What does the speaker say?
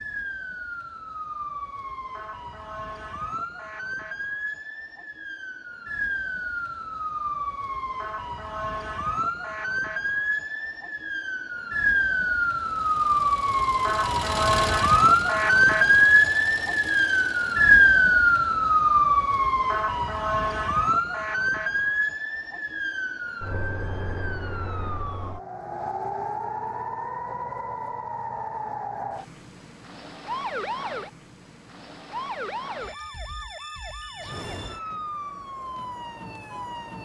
(no speech)